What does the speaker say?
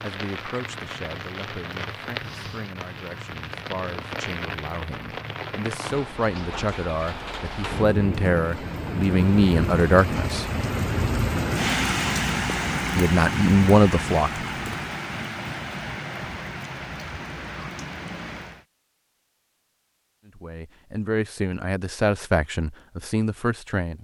As we approached the shed, the leopard made a frantic spring in our direction as far as the chain would allow him, and this so frightened the Chukadar that he fled in terror, leaving me in utter darkness. He had not eaten one of the flock. And very soon I had the satisfaction of seeing the first train